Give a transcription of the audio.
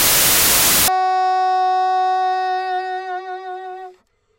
(no speech)